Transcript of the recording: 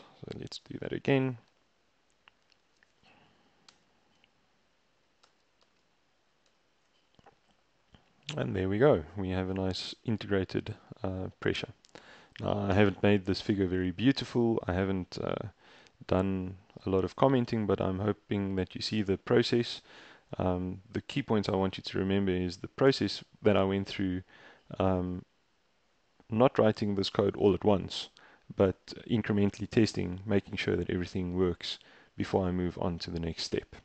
So let's do that again. And there we go. We have a nice integrated pressure. Now, I haven't made this figure very beautiful. I haven't done a lot of commenting, but I'm hoping that you see the process. The key points I want you to remember is the process that I went through, not writing this code all at once, but incrementally testing, making sure that everything works before I move on to the next step.